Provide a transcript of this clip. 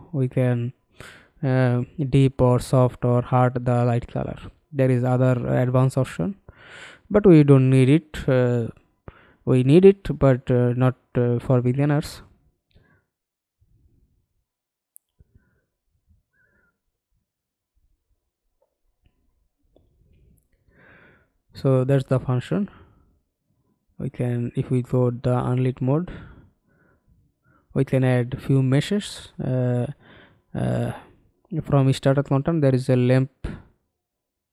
we can deep or soft or hard the light color. There is other advanced option, but we don't need it. We need it, but not for beginners. So that's the function. We can, if we go the unlit mode, we can add few meshes. From started content there is a lamp